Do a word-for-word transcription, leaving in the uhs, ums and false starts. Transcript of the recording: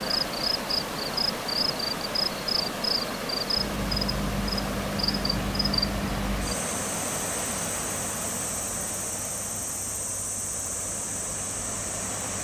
(no speech)